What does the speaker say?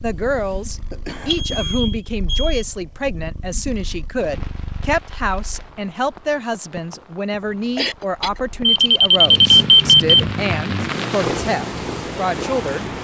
The girls, each of whom became joyously pregnant as soon as she could, kept house and helped their husbands whenever need or opportunity arose. And, for his health, brought children